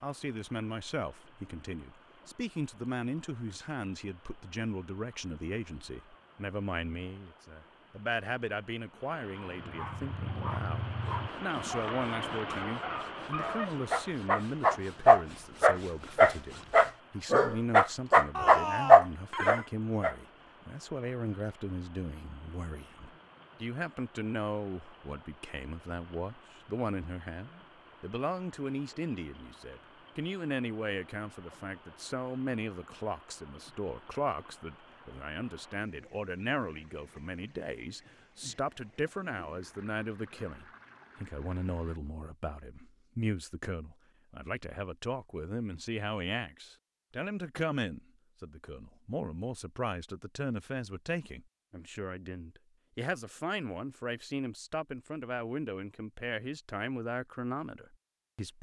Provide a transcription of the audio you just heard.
"I'll see this man myself," he continued, speaking to the man into whose hands he had put the general direction of the agency. "Never mind me. It's a bad habit I've been acquiring lately of thinking aloud. Now, sir, one last word to you." And the Colonel assumed the military appearance that so well befitted him. He certainly knows something about it, and enough to make him worry. That's what Aaron Grafton is doing, worrying. "Do you happen to know what became of that watch, the one in her hand? It belonged to an East Indian, you said. Can you in any way account for the fact that so many of the clocks in the store, clocks that, as I understand it, ordinarily go for many days, stopped at different hours the night of the killing?" "I think I want to know a little more about him," mused the Colonel. "I'd like to have a talk with him and see how he acts." "Tell him to come in," said the Colonel, more and more surprised at the turn affairs were taking. "I'm sure I didn't. He has a fine one, for I've seen him stop in front of our window and compare his time with our chronometer." His